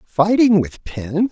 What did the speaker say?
Fighting with Pen?